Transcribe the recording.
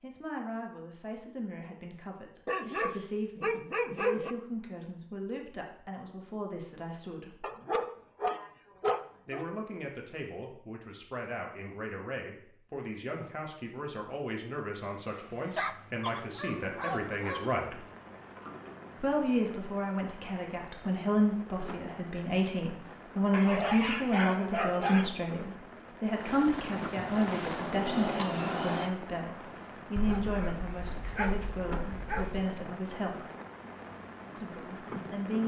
Since my arrival the face of the mirror had been covered, but this evening the heavy silken curtains were looped up, and it was before this that I stood. They were looking at the table, which was spread out in great array, for these young housekeepers are always nervous on such points, and like to see that everything is right. 12 years before I went to Kattegat, when Helen Bossier had been 18, and one of the most beautiful and lovable girls in Australia, there had come to Kattegat on a visit a dashing colonel of the name of Day, in the enjoyment of a most extended furlough for the benefit of his health, and being